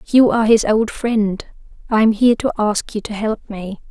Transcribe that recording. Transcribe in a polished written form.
You are his old friend. I'm here to ask you to help me.